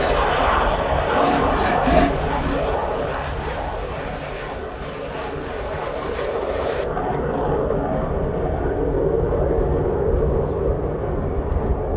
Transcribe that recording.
(no speech)